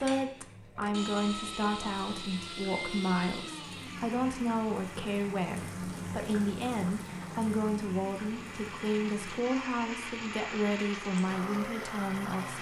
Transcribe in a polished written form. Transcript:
but I'm going to start out and walk miles. I don't know or care where, but in the end, I'm going to Walden to clean the schoolhouse and get ready for my winter term of